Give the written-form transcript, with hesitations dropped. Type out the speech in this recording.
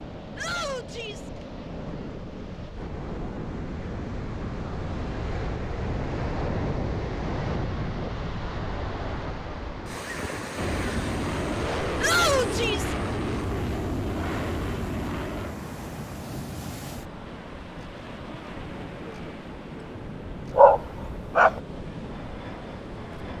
Oh, jeez! Oh, jeez!